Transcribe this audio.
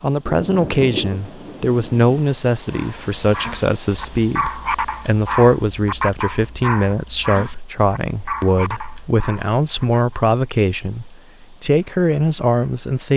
On the present occasion, there was no necessity for such excessive speed, and the fort was reached after 15 minutes sharp trotting. Would, with an ounce more provocation, take her in his arms and say